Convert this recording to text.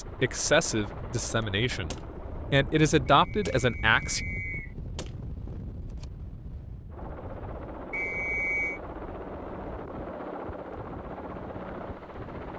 excessive dissemination, and it is adopted as an axiom.